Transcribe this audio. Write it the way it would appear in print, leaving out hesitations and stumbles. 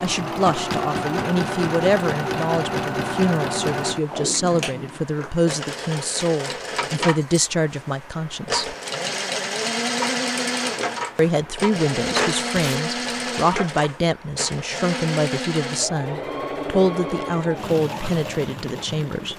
I should blush to offer you any fee whatever in acknowledgment of the funeral service you have just celebrated for the repose of the king's soul and for the discharge of my conscience. He had 3 windows whose frames, rotted by dampness and shrunken by the heat of the sun, told that the outer cold penetrated to the chambers.